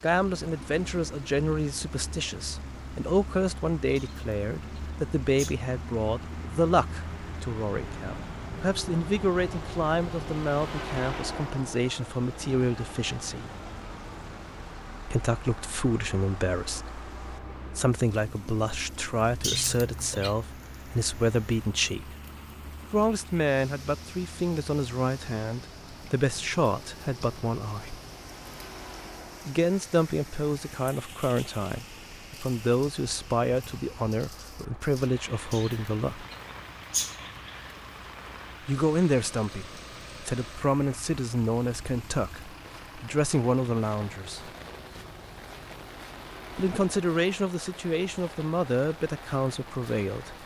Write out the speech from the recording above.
Gamblers and adventurers are generally superstitious, and Oakhurst one day declared that the baby had brought the luck to Roaring Camp. Perhaps the invigorating climate of the mountain camp was compensation for material deficiency. Kentuck looked foolish and embarrassed. Something like a blush tried to assert itself in his weather-beaten cheek. The strongest man had but 3 fingers on his right hand. The best shot had but 1 eye. Again, Stumpy imposed a kind of quarantine upon those who aspired to the honor and privilege of holding the luck. "You go in there, Stumpy," said a prominent citizen known as Kentuck, addressing one of the loungers. But in consideration of the situation of the mother, better counsel prevailed,